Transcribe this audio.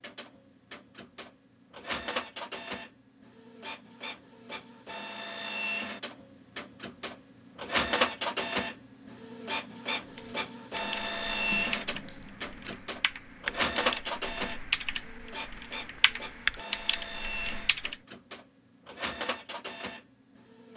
(no speech)